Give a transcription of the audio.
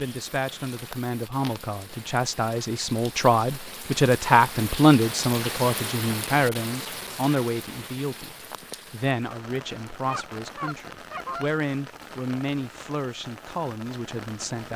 been dispatched under the command of Hamilcar to chastise a small tribe which had attacked and plundered some of the Carthaginian caravans on their way to Ethiopia, then a rich and prosperous country, wherein were many flourishing colonies which had been sent